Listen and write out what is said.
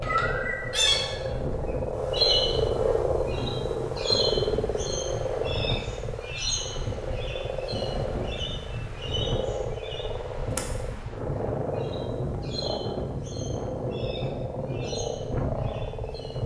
(no speech)